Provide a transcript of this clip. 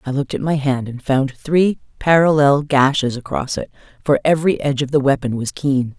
I looked at my hand and found 3 parallel gashes across it, for every edge of the weapon was keen.